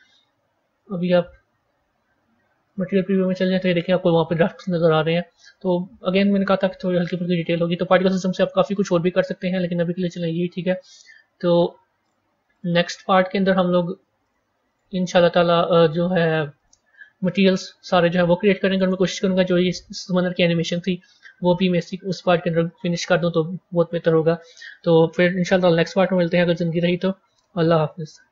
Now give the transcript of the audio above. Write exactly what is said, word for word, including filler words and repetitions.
अभी आप material preview में चल जाए तो ये देखिए आपको वहाँ पे ड्राफ्ट्स नजर आ रहे हैं। तो अगेन मैंने कहा था कि थोड़ी हल्की फुल्की डिटेल होगी। तो पार्टिकल सिस्टम से आप काफ़ी कुछ और भी कर सकते हैं, लेकिन अभी के लिए चलें ये ठीक है। तो नेक्स्ट पार्ट के अंदर हम लोग इंशाल्लाह ताला जो है मटेरियल्स सारे जो है वो क्रिएट करने की मैं कोशिश करूँगा। जो ये समंदर की एनिमेशन थी वो भी मैं उस पार्ट के अंदर फिनिश कर दूँ तो बहुत बेहतर होगा। तो फिर इंशाल्लाह नेक्स्ट पार्ट में मिलते हैं, अगर जिंदगी रही तो। अल्लाह हाफिज़।